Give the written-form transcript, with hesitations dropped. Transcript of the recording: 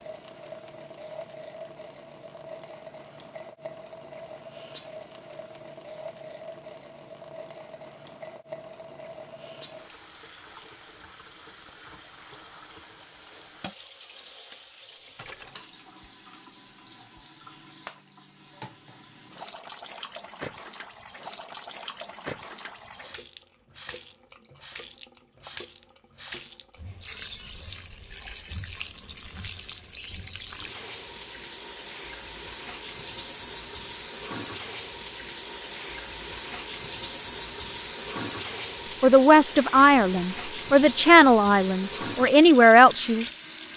or the west of Ireland, or the Channel Islands, or anywhere else you